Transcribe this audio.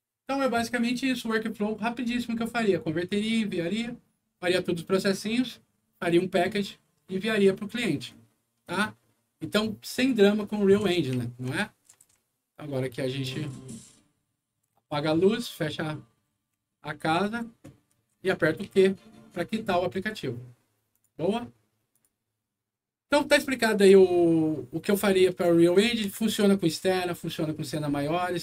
Então é basicamente isso, o workflow rapidíssimo que eu faria. Converteria, enviaria, faria todos os processinhos, faria um package e enviaria para o cliente. Tá? Então, sem drama com o Real Engine, né? Não é? Agora aqui a gente apaga a luz, fecha a casa e aperta o Q para quitar o aplicativo. Boa? Então tá explicado aí o que eu faria para o Real Engine. Funciona com externa, funciona com cena maiores.